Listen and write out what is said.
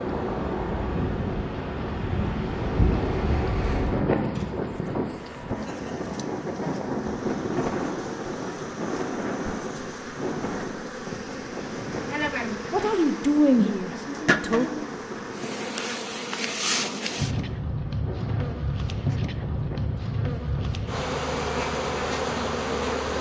What are you doing here, Otto?